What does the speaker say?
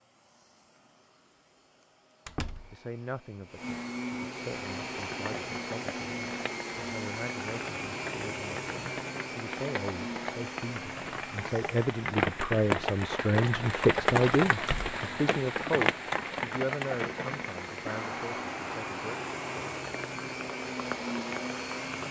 To say nothing of the fact that it certainly must be decided by complicating it, and how the imagination has to organize it. To say old, say feeble, and say evidently the prey of some strange and fixed idea. And speaking of cold, did you ever know that sometimes a band of horses will take a break before a race?